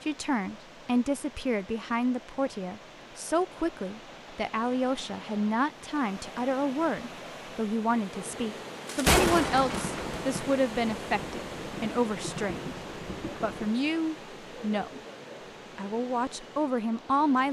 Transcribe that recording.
She turned and disappeared behind the portiere so quickly that Alyosha had not time to utter a word, though he wanted to speak. From anyone else, this would have been effective and overstrained. But from you, no. I will watch over him all my life.